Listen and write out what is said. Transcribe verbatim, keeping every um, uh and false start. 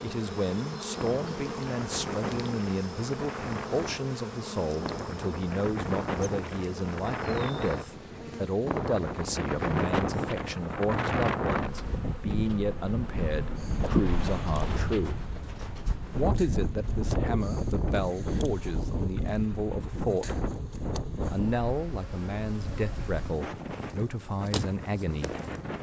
It is when, storm-beaten and struggling in the invisible convulsions of the soul, until he knows not whether he is in life or in death, that all the delicacy of a man's affection for his loved ones, being yet unimpaired, proves a hard truth. What is it that this hammer of the bell forges on the anvil of thought? A knell, like a man's death rattle, notifies an agony.